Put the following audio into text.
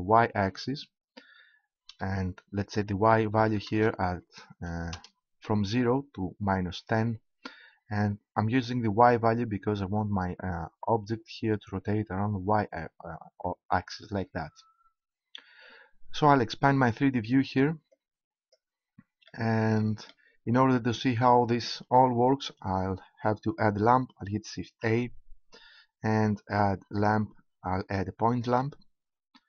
y-axis, and let's say the y value here at from 0 to -10, and I'm using the y value because I want my object here to rotate around the y axis like that. So I'll expand my 3D view here, and in order to see how this all works, I'll have to add a lamp. I'll hit Shift A and add lamp. I'll add a point lamp,